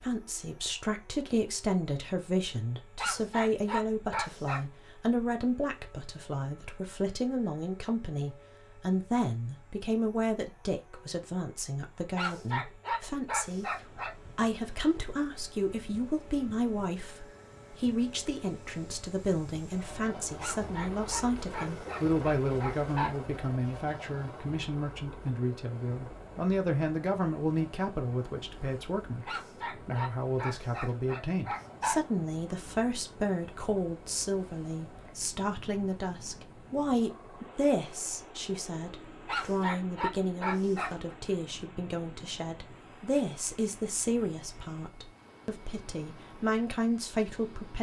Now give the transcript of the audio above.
Fancy abstractedly extended her vision to survey a yellow butterfly and a red and black butterfly that were flitting along in company, and then became aware that Dick was advancing up the garden. Fancy, I have come to ask you if you will be my wife. He reached the entrance to the building and Fancy suddenly lost sight of him. Little by little, the government will become manufacturer, commission merchant, and retail dealer. On the other hand, the government will need capital with which to pay its workmen. Now, how will this capital be obtained? Suddenly, the first bird called silverly, startling the dusk. Why, this, she said, drying the beginning of a new flood of tears she'd been going to shed. This is the serious part of pity, mankind's fatal propensity